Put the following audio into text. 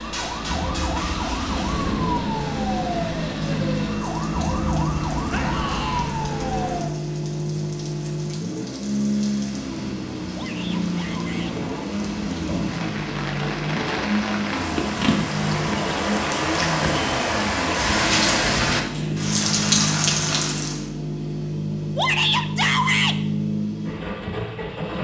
What are you doing?